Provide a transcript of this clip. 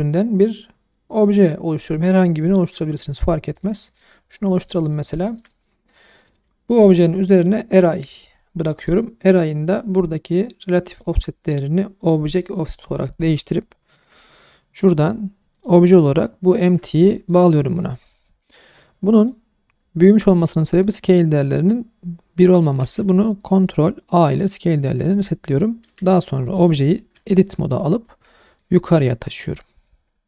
bir obje oluşturuyorum. Herhangi birini oluşturabilirsiniz. Fark etmez. Şunu oluşturalım mesela. Bu objenin üzerine array bırakıyorum. Array'in da buradaki relatif offset değerini object offset olarak değiştirip şuradan obje olarak bu empty'yi bağlıyorum buna. Bunun büyümüş olmasının sebebi scale değerlerinin 1 olmaması. Bunu Ctrl A ile scale değerlerini resetliyorum. Daha sonra objeyi edit moda alıp yukarıya taşıyorum.